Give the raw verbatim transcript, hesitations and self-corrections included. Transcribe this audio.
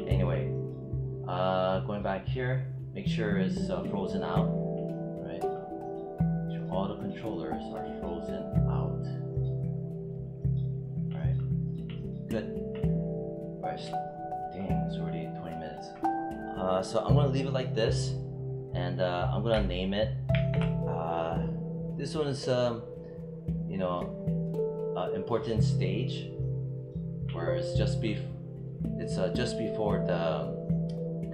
Anyway, uh, going back here, make sure it's uh, frozen out, right? Make sure all the controllers are frozen out. Alright, good. Alright, dang, it's already twenty minutes. Uh, so I'm gonna leave it like this, and uh, I'm gonna name it. Uh, this one is, um, you know, uh, important stage, where it's just be, it's uh, just before the